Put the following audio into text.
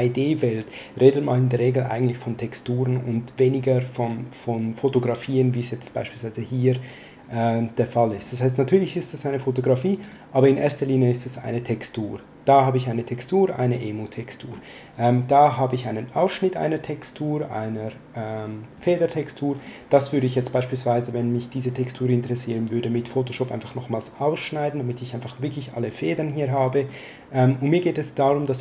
3D-Welt redet man in der Regel eigentlich von Texturen und weniger von Fotografien, wie es jetzt beispielsweise hier der Fall ist. Das heißt, natürlich ist das eine Fotografie, aber in erster Linie ist es eine Textur. Da habe ich eine Textur, eine Emu-Textur. Da habe ich einen Ausschnitt einer Textur, einer Federtextur. Das würde ich jetzt beispielsweise, wenn mich diese Textur interessieren würde, mit Photoshop einfach nochmals ausschneiden, damit ich einfach wirklich alle Federn hier habe. Und mir geht es darum, dass